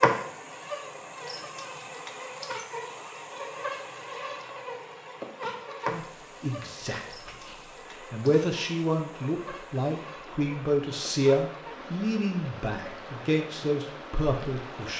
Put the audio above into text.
Exactly. And whether she won't look like Queen Boadicea leaning back against those purple cushions.